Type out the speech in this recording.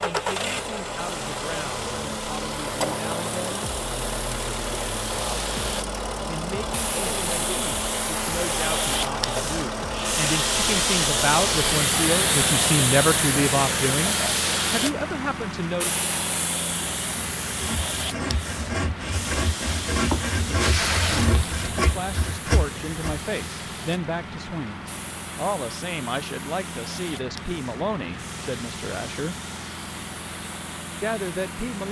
and digging things out of the ground will probably do now and then. And making something like these is no doubt the opposite to do. And in kicking things about with one seal, which you seem never to leave off doing, have you ever happened to notice flashed his torch into my face, then back to swinging? All the same, I should like to see this P. Maloney, said Mr. Asher. Gather that P. Maloney